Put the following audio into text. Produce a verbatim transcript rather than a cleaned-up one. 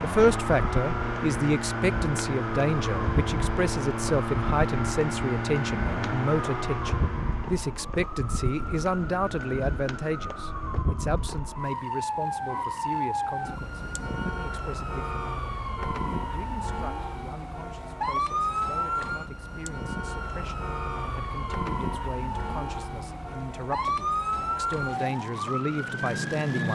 The first factor is the expectancy of danger, which expresses itself in heightened sensory attention and motor tension. This expectancy is undoubtedly advantageous. Its absence may be responsible for serious consequences. Let me express it differently. We instruct the unconscious process as though it had not experienced suppression and had continued its way into consciousness uninterruptedly. External danger is relieved by standing